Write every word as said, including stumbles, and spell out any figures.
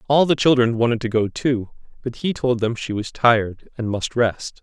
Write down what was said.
All the children wanted to go too, but he told them she was tired and must rest.